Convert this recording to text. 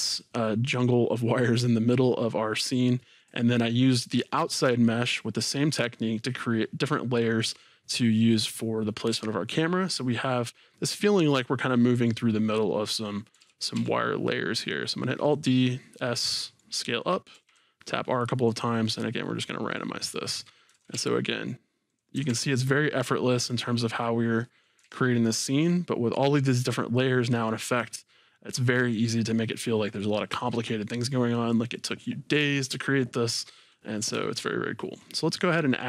this jungle of wires in the middle of our scene. And then I used the outside mesh with the same technique to create different layers to use for the placement of our camera. So we have this feeling like we're kind of moving through the middle of some wire layers here. So I'm gonna hit Alt-D, S, scale up, tap R a couple of times. And again, we're just gonna randomize this. And so again, you can see it's very effortless in terms of how we're creating this scene, but with all of these different layers now in effect, it's very easy to make it feel like there's a lot of complicated things going on, like it took you days to create this. And so it's very, very cool. So let's go ahead and add